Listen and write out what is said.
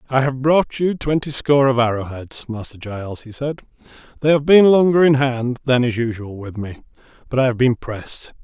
"I have brought you 20 score of arrowheads, Master Giles," he said. "They have been longer in hand than is usual with me, but I have been pressed.